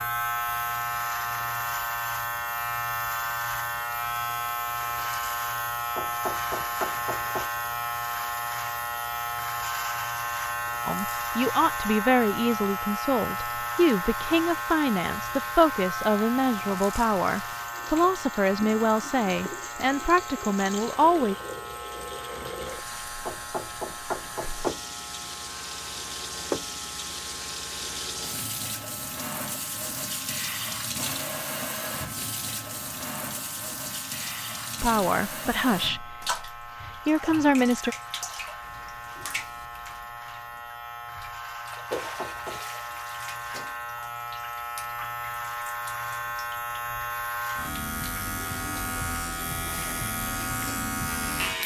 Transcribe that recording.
You ought to be very easily consoled. You, the king of finance, the focus of immeasurable power. Philosophers may well say, and practical men will always... power. But hush. Here comes our minister...